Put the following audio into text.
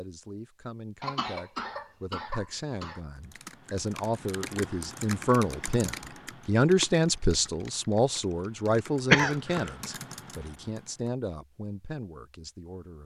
his leaf come in contact with a Paixhan gun as an author with his infernal pen. He understands pistols, small swords, rifles, and even cannons, but he can't stand up when pen work is the order of